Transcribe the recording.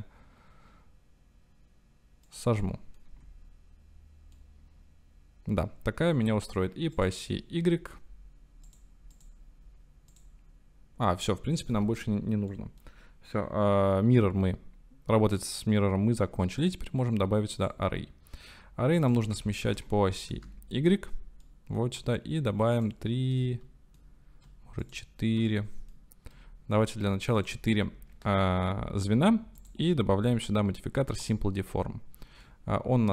Сожму. Да, такая меня устроит. И по оси Y. Все, в принципе, нам больше не нужно. Все, mirror мы, работать с mirror мы закончили. Теперь можем добавить сюда array. Array нам нужно смещать по оси Y. Вот сюда. И добавим 3, может 4. Давайте для начала 4 звена. И добавляем сюда модификатор simple deform. Он